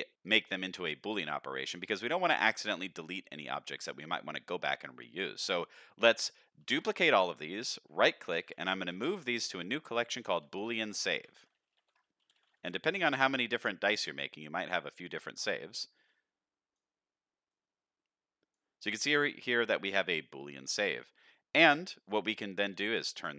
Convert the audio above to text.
make them into a Boolean operation because we don't want to accidentally delete any objects that we might want to go back and reuse. So let's duplicate all of these, right-click, and I'm going to move these to a new collection called Boolean save. And depending on how many different dice you're making, you might have a few different saves. So you can see here that we have a Boolean save. And what we can then do is turn